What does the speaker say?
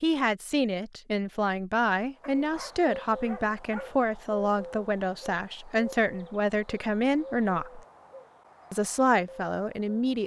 He had seen it in flying by, and now stood hopping back and forth along the window sash, uncertain whether to come in or not. He was a sly fellow, and immediately